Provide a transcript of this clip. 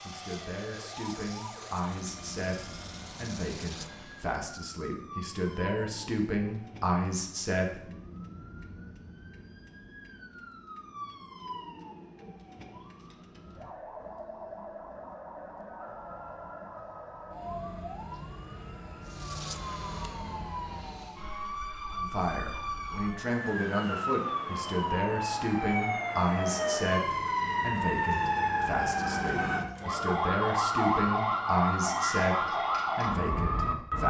He stood there, stooping, eyes set and vacant, fast asleep. He stood there, stooping, eyes set. Fire. When he trampled it underfoot, he stood there, stooping, eyes set and vacant, fast asleep. He stood there, stooping, eyes set and vacant,